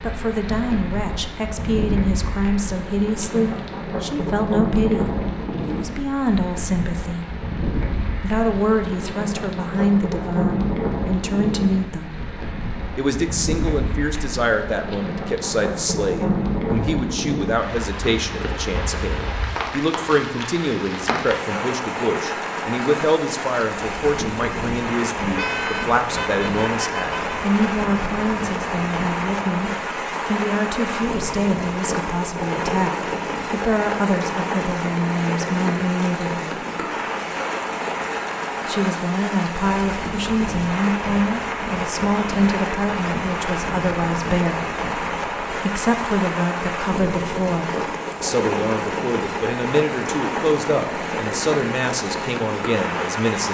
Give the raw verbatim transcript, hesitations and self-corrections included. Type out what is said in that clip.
But for the dying wretch expiating his crimes so hideously, she felt no pity. It was beyond all sympathy. Without a word, he thrust her behind the divan and turned to meet them. It was Dick's single and fierce desire at that moment to catch sight of Slade, whom he would shoot without hesitation if the chance came. He looked for him continually as he crept from bush to bush, and he withheld his fire until fortune might bring into his view the flaps of that enormous hat. "I need more appliances than I have with me, and we are too few to stay at the risk of possible attack. If there are others of Edward Van William's men in the neighborhood." She was lying on a pile of cushions in one corner of a small tented apartment which was otherwise bare, except for the rug that covered the floor. A southern yawn deplored it, but in a minute or two it closed up, and the southern masses came on again as menacing